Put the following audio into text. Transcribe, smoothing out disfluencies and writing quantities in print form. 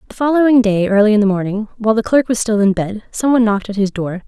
The following day, early in the morning, while the clerk was still in bed, someone knocked at his door.